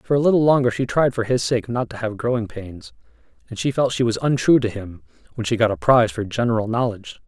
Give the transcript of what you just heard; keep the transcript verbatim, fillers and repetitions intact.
For a little longer she tried for his sake not to have growing pains, and she felt she was untrue to him when she got a prize for general knowledge.